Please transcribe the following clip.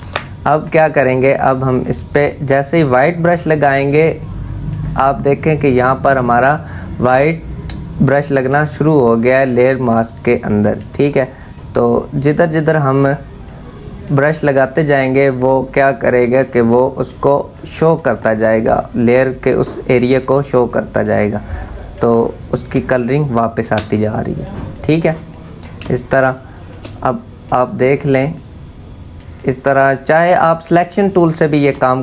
अब क्या करेंगे, अब हम इस पे जैसे ही वाइट ब्रश लगाएंगे आप देखें कि यहाँ पर हमारा वाइट ब्रश लगना शुरू हो गया है लेयर मास्क के अंदर। ठीक है, तो जिधर जिधर हम ब्रश लगाते जाएंगे वो क्या करेगा कि वो उसको शो करता जाएगा, लेयर के उस एरिया को शो करता जाएगा, तो उसकी कलरिंग वापस आती जा रही है। ठीक है, इस तरह अब आप देख लें, इस तरह चाहे आप सिलेक्शन टूल से भी ये काम